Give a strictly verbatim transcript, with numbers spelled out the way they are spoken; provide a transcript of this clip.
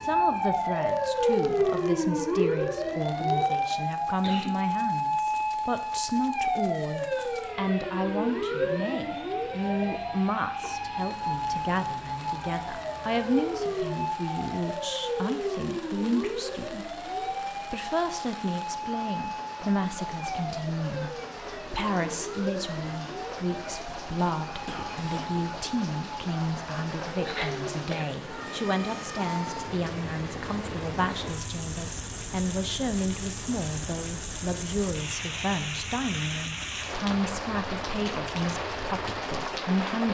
Some of the threads, too, of this mysterious organization have come into my hands, but not all, and I want you, nay, you must help me to gather them together. I have news of him for you which I think will interest you. But first let me explain. The massacres continue. Paris literally reeks with blood, and the guillotine claims a hundred victims a day. She went upstairs to the young man's comfortable bachelor's chambers and was shown into a small, though luxuriously furnished dining room. A tiny scrap of paper from his pocketbook hung